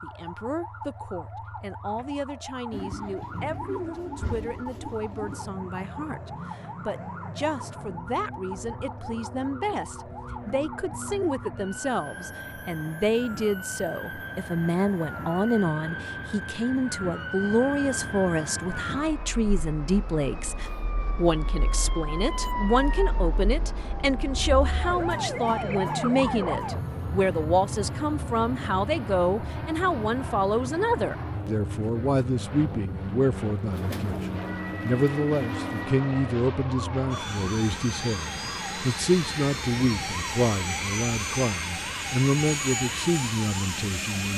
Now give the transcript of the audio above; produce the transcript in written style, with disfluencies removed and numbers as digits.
The emperor, the court, and all the other Chinese knew every little twitter in the toy bird song by heart. But just for that reason, it pleased them best. They could sing with it themselves, and they did so. If a man went on and on, he came into a glorious forest with high trees and deep lakes. One can explain it, one can open it, and can show how much thought went to making it, where the waltzes come from, how they go, and how one follows another. Therefore, why this weeping, and wherefore thy lamentation? Nevertheless, the king neither opened his mouth nor raised his head, but ceased not to weep and cry with a loud cry, and lament with exceeding lamentation.